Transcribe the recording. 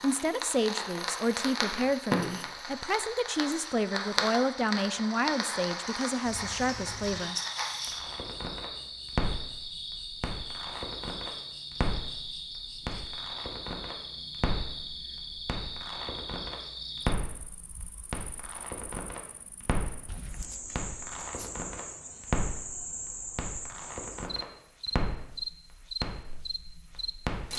Instead of sage leaves or tea prepared for me, at present the cheese is flavored with oil of Dalmatian wild sage because it has the sharpest flavor.